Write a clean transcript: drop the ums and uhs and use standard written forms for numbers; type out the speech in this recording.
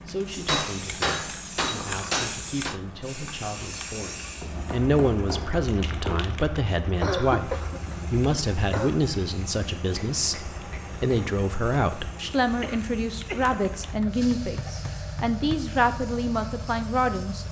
So she took them to her, and asked her to keep them till her child was born. And no one was present at the time but the headman's wife. "You must have had witnesses in such a business." And they drove her out. Schlemmer introduced rabbits and guinea pigs, and these rapidly multiplying rodents